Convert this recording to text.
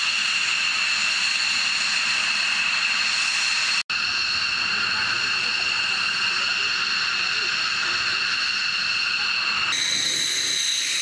(no speech)